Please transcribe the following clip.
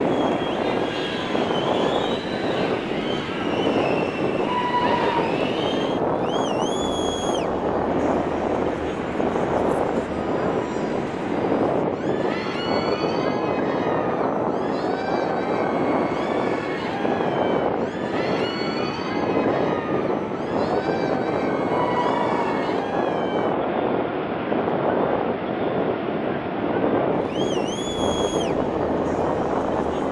(no speech)